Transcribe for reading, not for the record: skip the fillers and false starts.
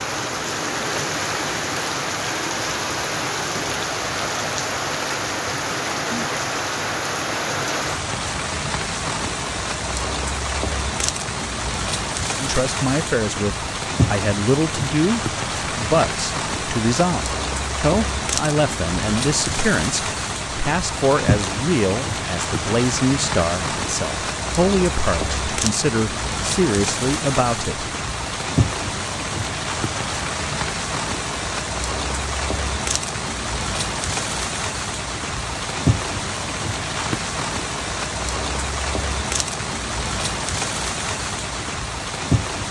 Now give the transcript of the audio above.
Trust my affairs with, I had little to do but to resolve. So I left them, and this appearance passed for as real as the blazing star itself, wholly apart to consider seriously about it.